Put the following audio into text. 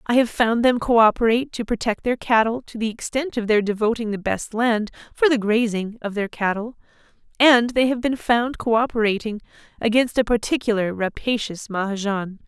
I have found them cooperate to protect their cattle to the extent of their devoting the best land for the grazing of their cattle, and they have been found cooperating against a particular rapacious Mahajan.